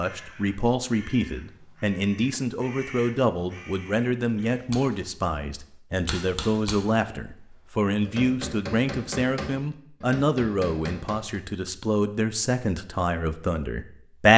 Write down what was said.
touched, repulse repeated, an indecent overthrow doubled would render them yet more despised, and to their foes a laughter. For in view stood rank of seraphim, another row in posture to explode their second tire of thunder.